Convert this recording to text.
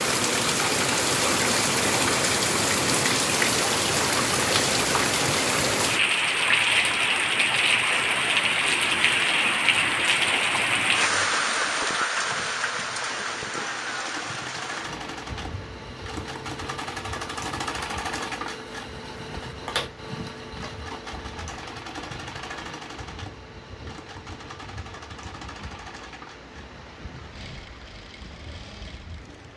(no speech)